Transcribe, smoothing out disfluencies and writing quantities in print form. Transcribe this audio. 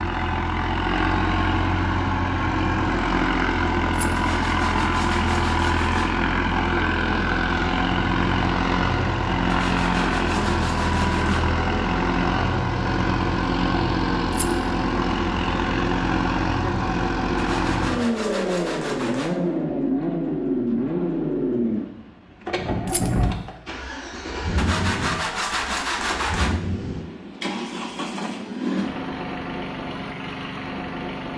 (no speech)